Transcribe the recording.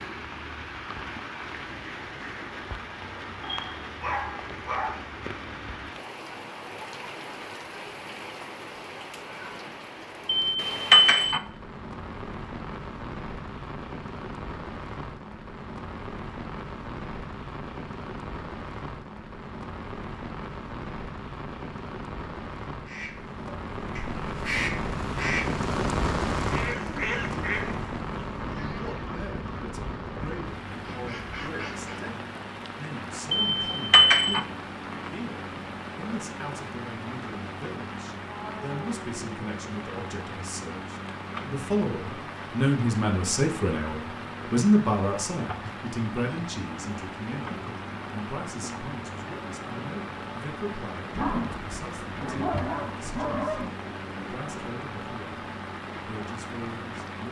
Some connection with the object of his search. The follower, known his man was safe for an hour, was in the bar outside, eating bread and cheese and drinking ale, and Bryce's surprise was witnessed by the neighbour. Vic replied that precisely the suggestion. Bryce told the urges